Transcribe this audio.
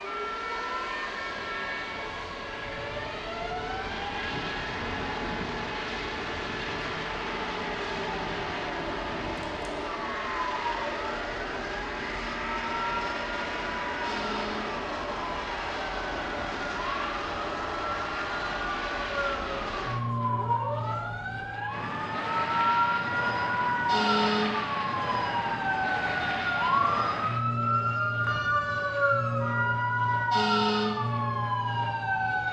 (no speech)